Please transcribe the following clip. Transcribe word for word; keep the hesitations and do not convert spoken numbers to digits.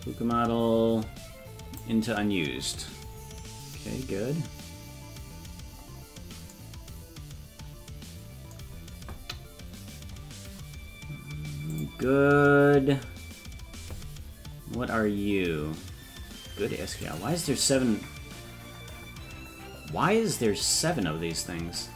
Puka model into unused. Okay, good. Good. What are you? Good S K L. Why is there seven? Why is there seven of these things?